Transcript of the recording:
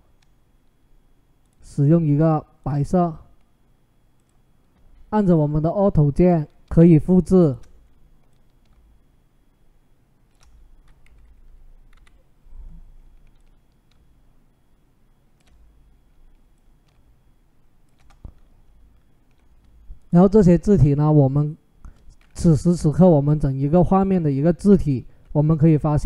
使用一个白色，按着我们的 Alt 键可以复制，然后这些字体呢，我们此时此刻我们整一个画面的一个字体，我们可以发现。